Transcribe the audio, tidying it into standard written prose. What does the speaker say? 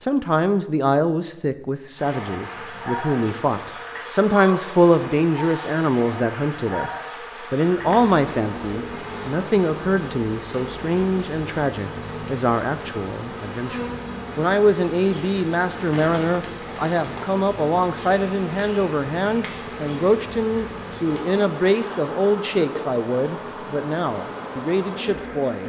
Sometimes the isle was thick with savages with whom we fought, sometimes full of dangerous animals that hunted us. But in all my fancies, nothing occurred to me so strange and tragic as our actual adventure. When I was an A.B. Master Mariner, I have come up alongside of him hand over hand and broached him to in a brace of old shakes I would, but now, degraded ship's boy,